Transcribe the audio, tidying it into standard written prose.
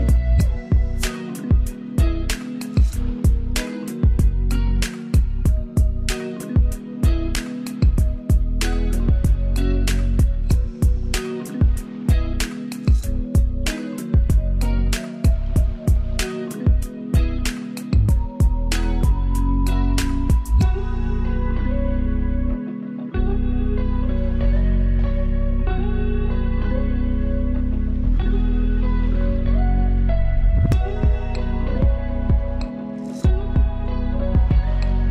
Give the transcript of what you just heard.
(no speech)